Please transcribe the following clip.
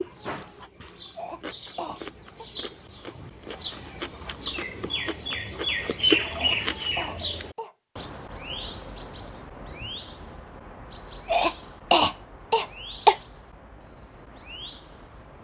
(no speech)